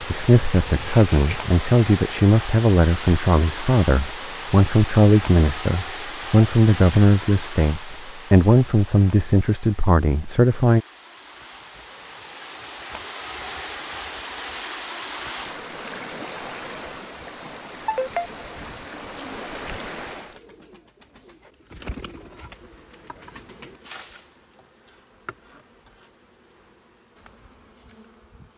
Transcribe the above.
sniffs at their cousin and tells you that she must have a letter from Charlie's father, one from Charlie's minister, one from the governor of your state, and one from some disinterested party certifying